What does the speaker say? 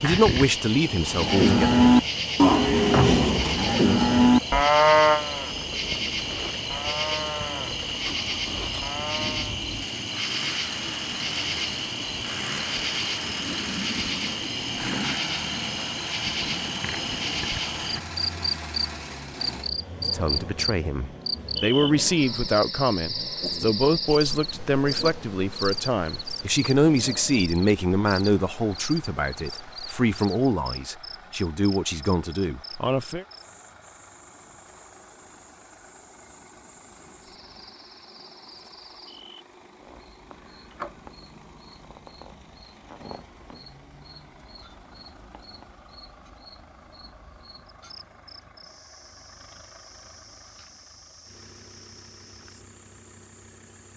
He did not wish to leave himself altogether. Tongue to betray him. They were received without comment, though both boys looked at them reflectively for a time. If she can only succeed in making the man know the whole truth about it, free from all lies, she'll do what she's gone to do. On a fair...